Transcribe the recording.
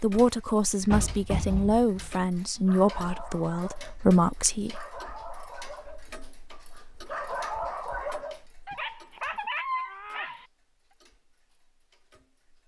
The watercourses must be getting low, friend, in your part of the world, remarks he.